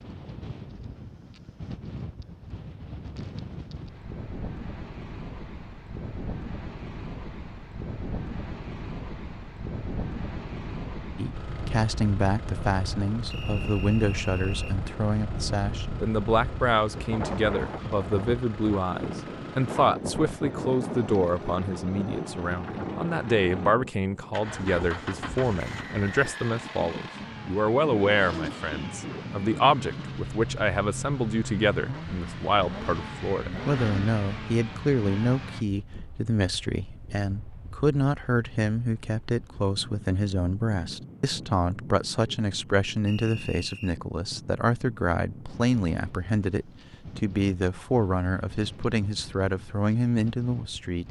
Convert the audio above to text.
Casting back the fastenings of the window shutters and throwing up the sash. Then the black brows came together above the vivid blue eyes, and thought swiftly closed the door upon his immediate surroundings. On that day, Barbicane called together his foremen and addressed them as follows. You are well aware, my friends, of the object with which I have assembled you together in this wild part of Florida. Whether or no, he had clearly no key to the mystery, and could not hurt him who kept it close within his own breast. This taunt brought such an expression into the face of Nicholas that Arthur Gride plainly apprehended it to be the forerunner of his putting his threat of throwing him into the street